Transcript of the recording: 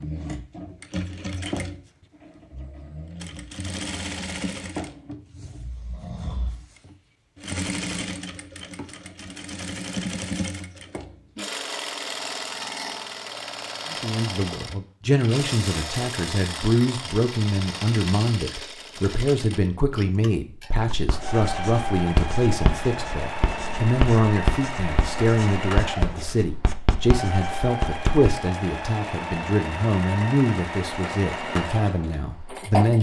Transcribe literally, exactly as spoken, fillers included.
The world. Generations of attackers had bruised, broken, and undermined it. Repairs had been quickly made, patches thrust roughly into place and fixed there. The men were on their feet now, staring in the direction of the city. Jason had felt the twist as the attack had been driven home and knew that this was it. The cabin now. The men